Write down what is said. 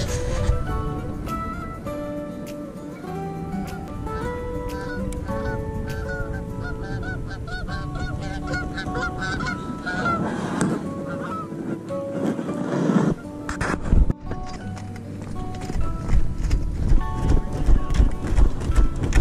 (no speech)